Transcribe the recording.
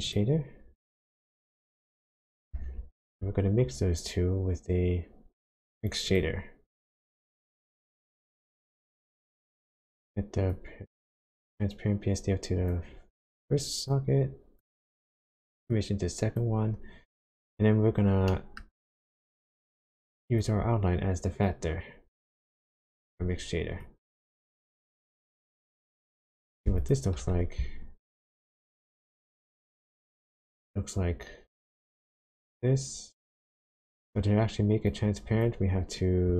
shader. We're going to mix those two with a mix shader. Get the transparent PSDF to the first socket, information to the second one, and then we're gonna use our outline as the factor for mix shader. See what this looks like. Looks like this. But to actually make it transparent, we have to